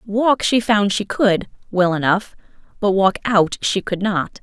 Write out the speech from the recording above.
Walk she found she could, well enough, but walk out she could not.